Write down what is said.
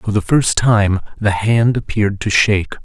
For the first time, the hand appeared to shake.